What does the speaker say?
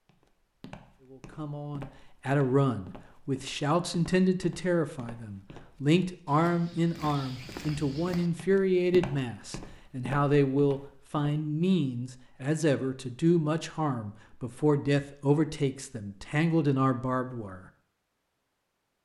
It will come on at a run, with shouts intended to terrify them, linked arm in arm into one infuriated mass, and how they will find means, as ever, to do much harm before death overtakes them, tangled in our barbed wire.